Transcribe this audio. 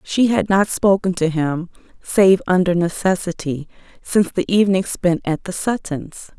She had not spoken to him, save under necessity, since the evening spent at the Suttons.